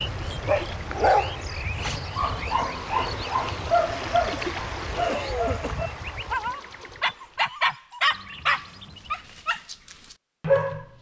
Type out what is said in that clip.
(no speech)